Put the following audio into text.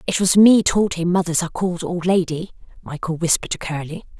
"It was me taught him mothers are called old lady," Michael whispered to Curly.